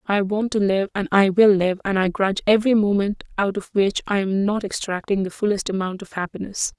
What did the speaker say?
I want to live and I will live, and I grudge every moment out of which I am not extracting the fullest amount of happiness.